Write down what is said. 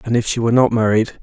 And if she were not married,